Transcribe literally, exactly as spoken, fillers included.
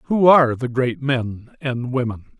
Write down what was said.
Who are the great men and women?